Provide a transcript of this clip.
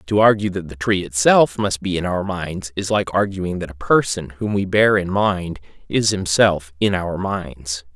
To argue that the tree itself must be in our minds is like arguing that a person whom we bear in mind is himself in our minds.